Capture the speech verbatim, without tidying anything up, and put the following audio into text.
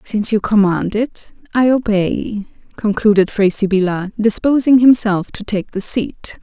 "Since you command it, I obey," concluded Fray Sibylla, disposing himself to take the seat.